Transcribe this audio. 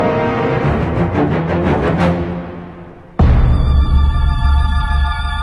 (no speech)